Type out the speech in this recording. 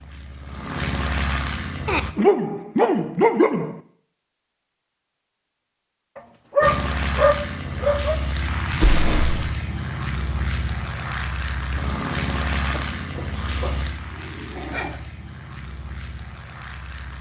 (no speech)